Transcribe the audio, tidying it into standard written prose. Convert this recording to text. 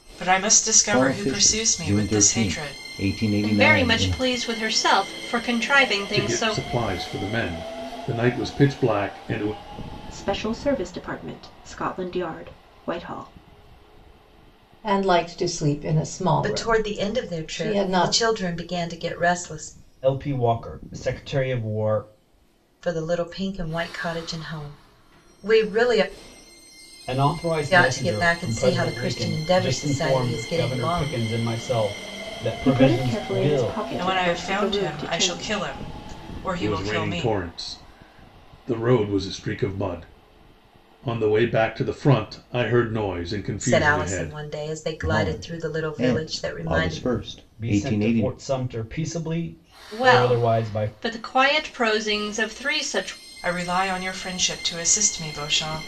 But I must discover who pursues me with this hatred. 1889. Very much pleased with herself for contriving things so... To get supplies for the men. The night was pitch black and... Special Service Department, Scotland Yard, Whitehall. And liked to sleep in a small room. But toward the end of their trip, the children began to get restless. L.P. Walker, Secretary of War. For the little pink and white cottage and home. We really... An authorized got to get back and see how the Christian Endeavor Society is getting along. Pickens and myself that provisions will. And when I have found him, I shall kill him, or he will kill me. Torrents. The road was a streak of mud. On the way back to the front, I heard noise and confusion ahead. Said Allison one day as they glided through the little village that reminded me. August 1st, 1880. Fort Sumter peaceably, well, or otherwise by... But the quiet prosings of 3 such... I rely on your friendship to assist me, Beauchamp.